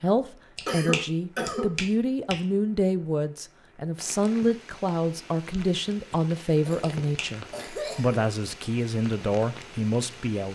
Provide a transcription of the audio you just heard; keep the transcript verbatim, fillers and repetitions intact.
Health, energy, the beauty of noonday woods and of sunlit clouds are conditioned on the favor of nature. But as his key is in the door, he must be out.